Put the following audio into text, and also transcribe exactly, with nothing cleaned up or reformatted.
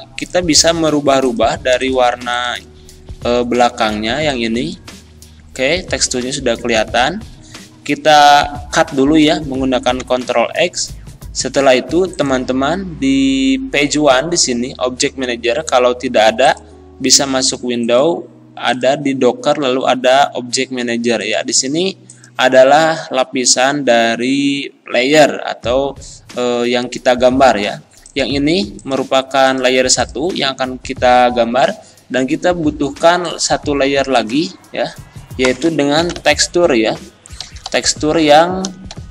kita bisa merubah-rubah dari warna e, belakangnya yang ini. Oke, teksturnya sudah kelihatan. Kita cut dulu ya menggunakan Ctrl X. Setelah itu teman-teman di page one di sini Object Manager, kalau tidak ada bisa masuk window, ada di Docker lalu ada Object Manager ya. Di sini adalah lapisan dari layer atau e, yang kita gambar ya. Yang ini merupakan layer satu yang akan kita gambar, dan kita butuhkan satu layer lagi ya, yaitu dengan tekstur ya. Tekstur yang